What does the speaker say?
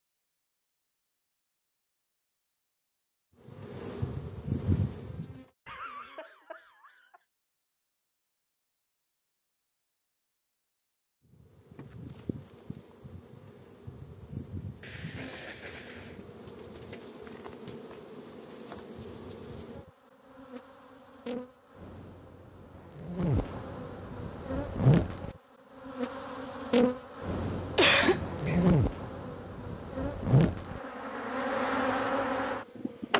(no speech)